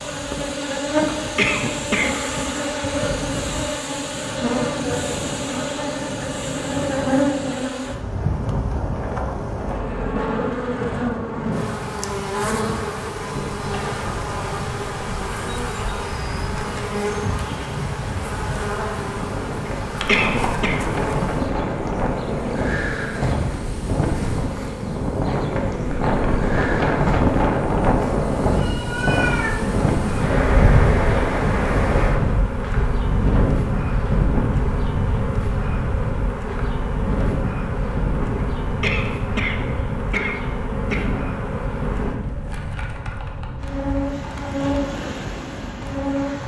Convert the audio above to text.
(no speech)